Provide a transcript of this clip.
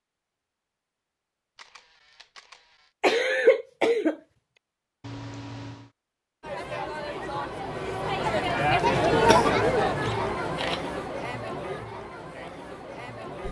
(no speech)